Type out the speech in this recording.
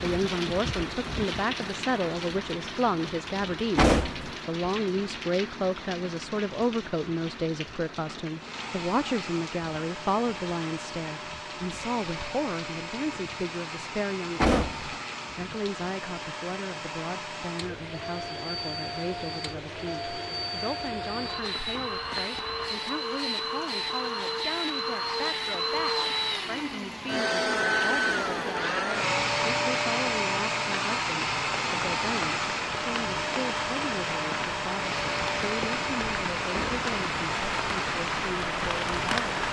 The young Von Borselen took from the back of the settle over which it was flung his gabardine, the long, loose gray cloak that was a sort of overcoat in those days of queer costume. The watchers in the gallery followed the lion's stare, and saw with horror the advancing figure of the spare young cloak. Jacqueline's eye caught the flutter of the broad banner of the House of Arkell that waved over the rebel camp. Rodolphe and John turned pale with fright, and Count William McClellan calling out, "Down, Ubert! Back, Fred, back!" Frightened and feared to see us all the rebel gallery. They stood following the last of their husbands, but their guns, showing the still heavy with those of the father, they must remember that they were going to such people as came before them.